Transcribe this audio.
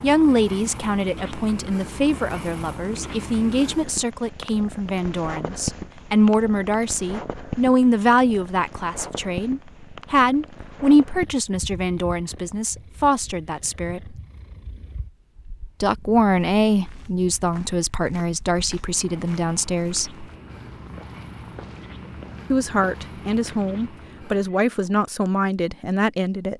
Young ladies counted it a point in the favor of their lovers if the engagement circlet came from Van Doren's, and Mortimer Darcy, knowing the value of that class of trade, had, when he purchased Mr. Van Doren's business, fostered that spirit. "Duck Warren, eh?" mused Thong to his partner as Darcy preceded them downstairs. To his heart and his home, but his wife was not so minded, and that ended it.